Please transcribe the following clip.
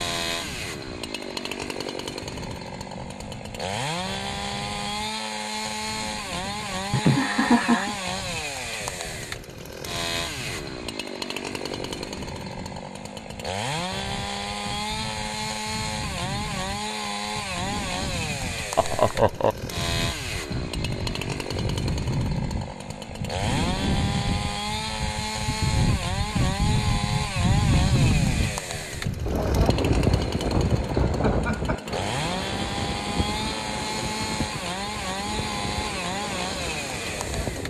(no speech)